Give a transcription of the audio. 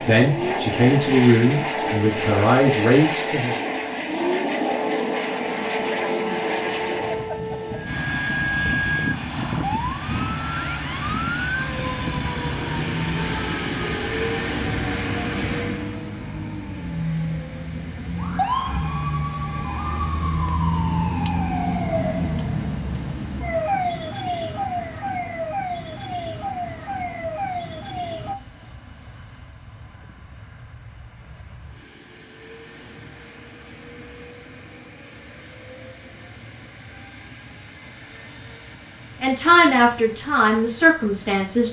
Then she came into the room, and with her eyes raised to heaven, and time after time the circumstances